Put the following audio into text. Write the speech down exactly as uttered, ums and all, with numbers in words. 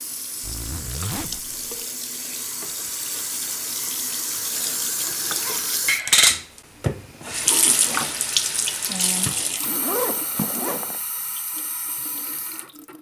(no speech)